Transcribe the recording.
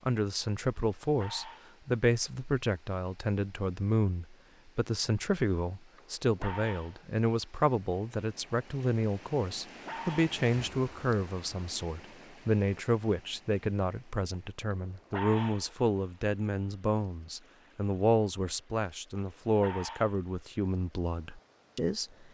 Under the centripetal force, the base of the projectile tended toward the moon, but the centrifugal still prevailed, and it was probable that its rectilineal course would be changed to a curve of some sort, the nature of which they could not at present determine. The room was full of dead men's bones, and the walls were splashed and the floor was covered with human blood.